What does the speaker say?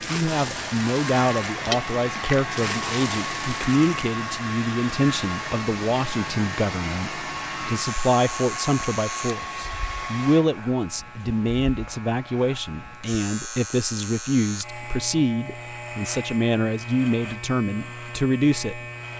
You have no doubt of the authorized character of the agent who communicated to you the intention of the Washington government to supply Fort Sumter by force. You will at once demand its evacuation, and, if this is refused, proceed, in such a manner as you may determine, to reduce it.